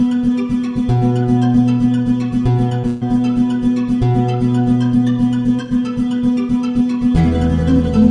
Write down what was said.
(no speech)